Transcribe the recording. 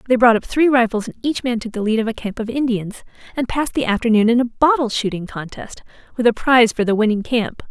They brought up 3 rifles, and each man took the lead of a camp of Indians, and passed the afternoon in a bottle shooting contest, with a prize for the winning camp.